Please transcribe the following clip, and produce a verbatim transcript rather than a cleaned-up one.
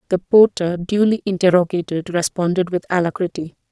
The porter, duly interrogated, responded with alacrity.